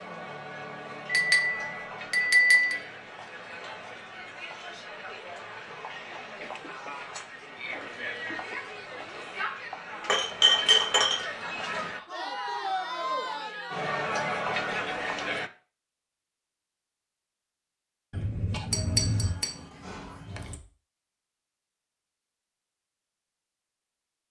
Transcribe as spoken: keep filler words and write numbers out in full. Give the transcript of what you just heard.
(no speech)